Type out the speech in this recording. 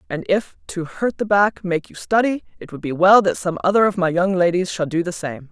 And if, to hurt the back make you study, it would be well that some other of my young ladies shall do the same.